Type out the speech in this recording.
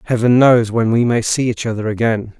Heaven knows when we may see each other again.